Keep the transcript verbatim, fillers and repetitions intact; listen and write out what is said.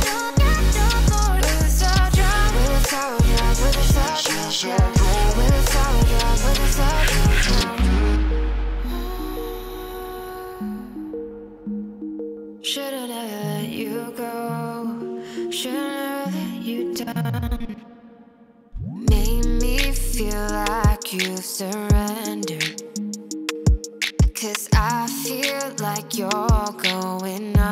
Should've never let you go, should've never let you down. Made me feel like you surrendered, 'cause I feel like you're going on.